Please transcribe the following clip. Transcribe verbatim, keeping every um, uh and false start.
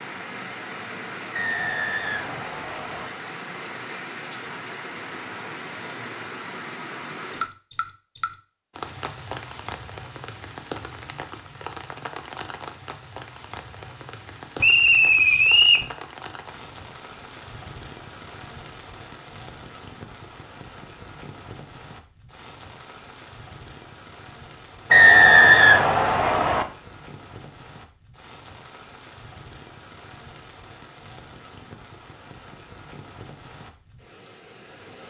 (no speech)